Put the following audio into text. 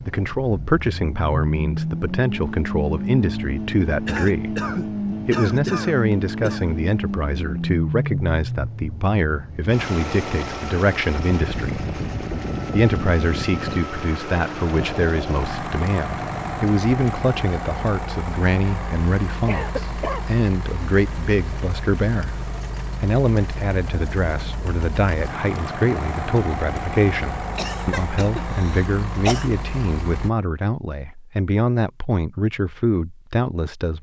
The control of purchasing power means the potential control of industry to that degree. It was necessary in discussing the enterpriser to recognize that the buyer eventually dictates the direction of industry. The enterpriser seeks to produce that for which there is most demand. It was even clutching at the hearts of Granny and Reddy Fox, and of Great Big Buster Bear. An element added to the dress or to the diet heightens greatly the total gratification. Of health and vigor may be attained with moderate outlay, and beyond that point richer food doubtless does